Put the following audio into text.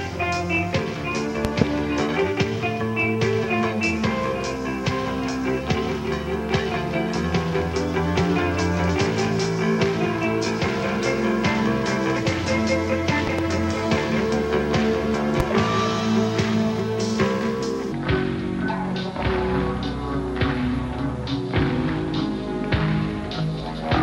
(no speech)